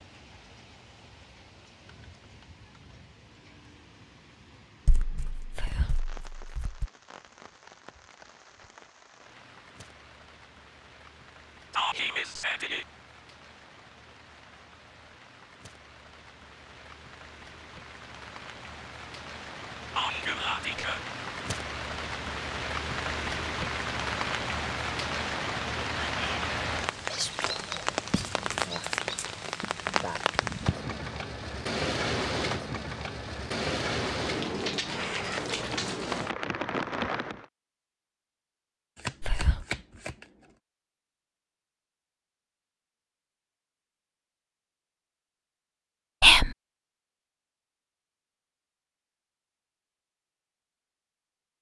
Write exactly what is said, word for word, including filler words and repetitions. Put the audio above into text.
Our team is sending it. Angelatica.